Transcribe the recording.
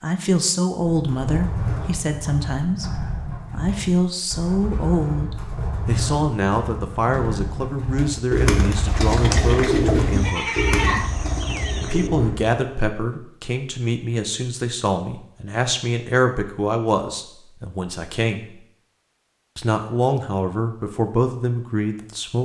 "I feel so old, Mother," he said sometimes. "I feel so old." They saw now that the fire was a clever ruse of their enemies to draw their foes into an ambush. The people who gathered pepper came to meet me as soon as they saw me, and asked me in Arabic who I was, and whence I came. It was not long, however, before both of them agreed that the smoke